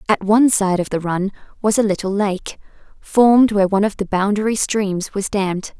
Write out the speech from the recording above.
At one side of the run was a little lake, formed where one of the boundary streams was dammed.